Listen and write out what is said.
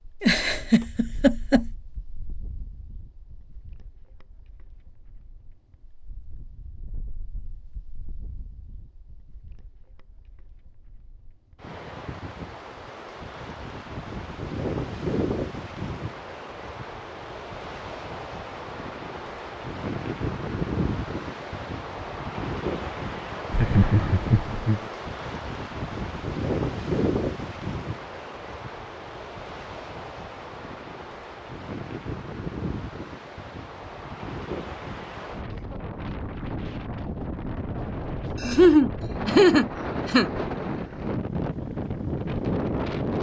(no speech)